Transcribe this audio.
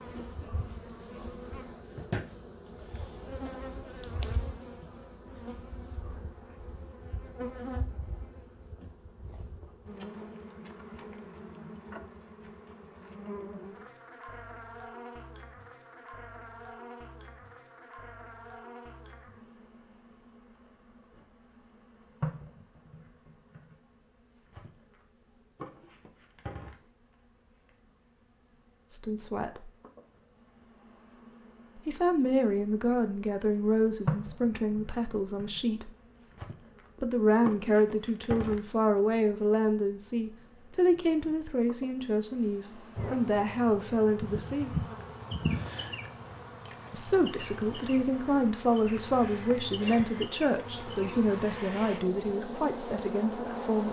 And sweat. He found Mary in the garden gathering roses and sprinkling the petals on the sheet. But the ram carried the two children far away over land and sea, till he came to the Thracian Chersonese, and there Hal fell into the sea. So difficult that he was inclined to follow his father's wishes and enter the church, though you know better than I do that he was quite set against that form